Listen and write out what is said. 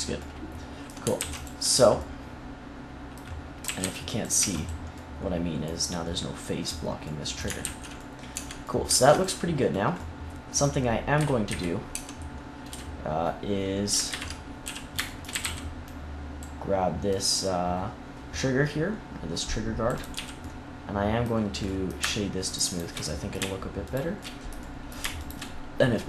Good. Cool. So, and if you can't see, what I mean is now there's no face blocking this trigger. Cool. So that looks pretty good now. Something I am going to do is grab this trigger here, or this trigger guard, and I am going to shade this to smooth because I think it'll look a bit better. And if